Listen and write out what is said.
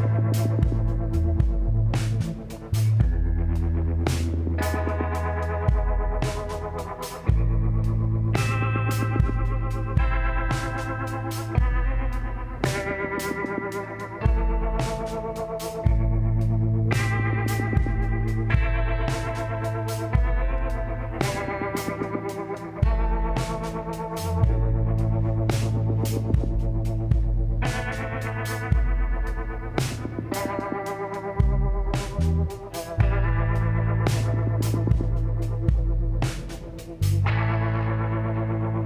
(no speech)